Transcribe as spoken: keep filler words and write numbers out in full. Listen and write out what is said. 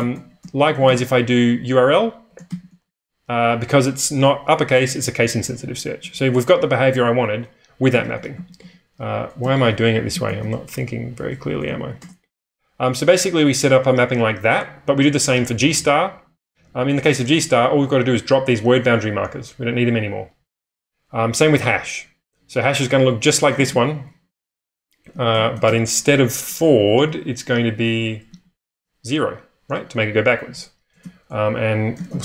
Um, likewise, if I do U R L, uh, because it's not uppercase, it's a case-insensitive search. So we've got the behavior I wanted with that mapping. Uh, why am I doing it this way? I'm not thinking very clearly, am I? Um, so basically, we set up a mapping like that, but we do the same for G star. Um, in the case of G star, all we've got to do is drop these word boundary markers. We don't need them anymore. Um, same with hash. So hash is going to look just like this one, uh, but instead of forward, it's going to be zero, right, to make it go backwards. Um, and